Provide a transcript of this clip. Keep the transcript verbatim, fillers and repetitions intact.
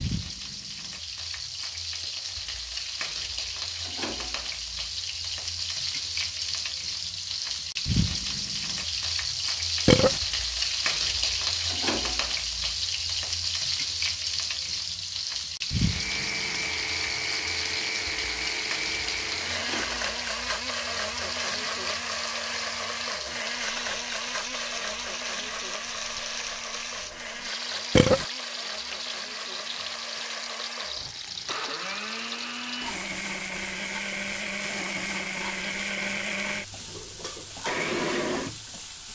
(no speech)